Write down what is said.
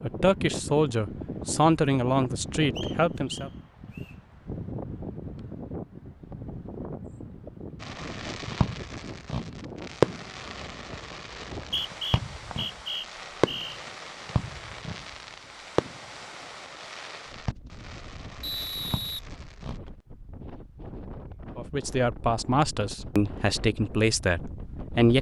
A Turkish soldier sauntering along the street helped himself. Of which they are past masters, has taken place there, and yet